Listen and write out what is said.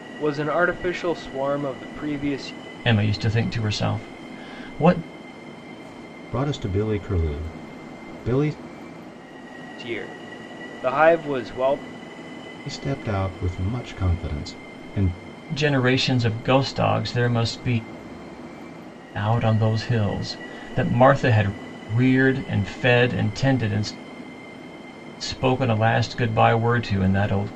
was an artificial swarm of the previous... Emma used to think to herself. What brought us to Billy Curlew? Billy... year. The hive was well... He stepped out with much confidence, and... generations of ghost dogs there must be out on those hills that Martha had reared and fed and tended and spoken a last goodbye word to in that old